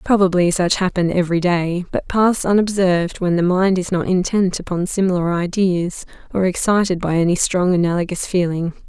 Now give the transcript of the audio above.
Probably such happen every day, but pass unobserved when the mind is not intent upon similar ideas or excited by any strong analogous feeling.